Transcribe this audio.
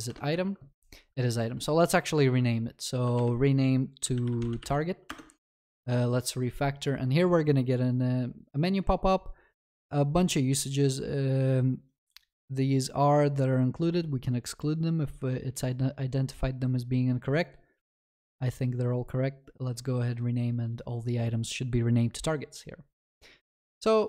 Is it item? It is item. So let's actually rename it. So rename to target. Let's refactor, and here we're gonna get a menu pop-up, a bunch of usages. These are that are included. We can exclude them if it's identified them as being incorrect. I think they're all correct. Let's go ahead and rename, and all the items should be renamed to targets here. So